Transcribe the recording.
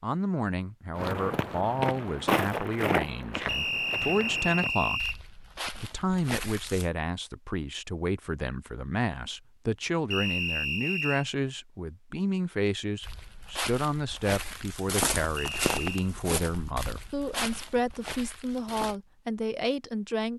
On the morning, however, all was happily arranged, and towards 10 o'clock, the time at which they had asked the priest to wait for them for the Mass, the children, in their new dresses, with beaming faces, stood on the step before the carriage, waiting for their mother. And spread the feast in the hall, and they ate and drank